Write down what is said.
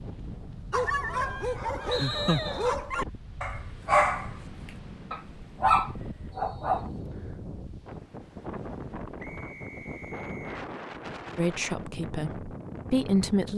Raid shopkeeper. Be intimately